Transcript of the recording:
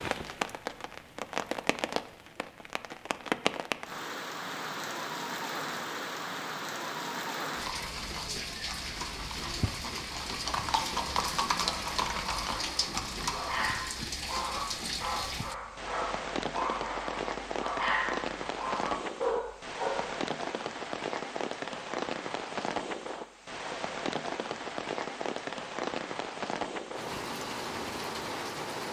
(no speech)